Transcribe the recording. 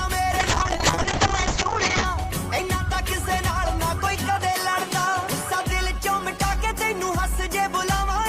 (no speech)